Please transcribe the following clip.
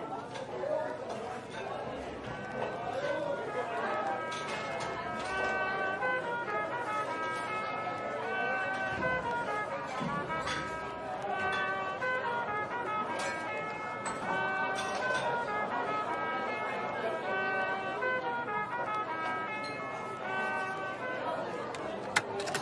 (no speech)